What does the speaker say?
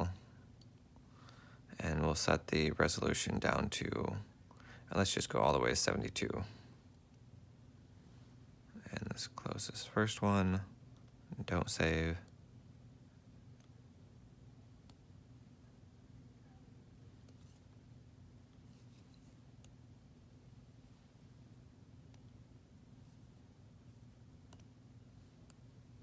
And we'll set the resolution down to, and let's just go all the way to 72. And let's close this first one. Don't save.